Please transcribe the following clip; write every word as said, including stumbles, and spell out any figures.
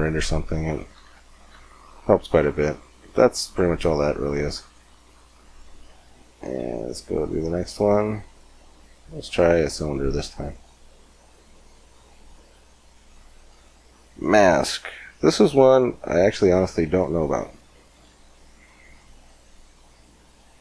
or something. It helps quite a bit. That's pretty much all that really is. And let's go do the next one. Let's try a cylinder this time. Mask. This is one I actually honestly don't know about.